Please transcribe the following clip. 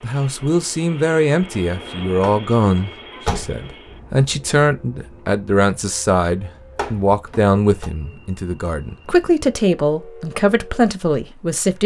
The house will seem very empty after you're all gone, she said. And she turned at Durance's side and walked down with him into the garden. Quickly to table, and covered plentifully with sifted